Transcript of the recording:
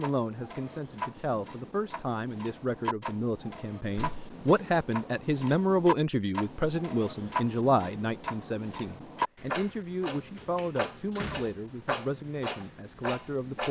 Malone has consented to tell for the first time in this record of the militant campaign what happened at his memorable interview with President Wilson in July 1917, an interview which he followed up 2 months later with his resignation as collector of the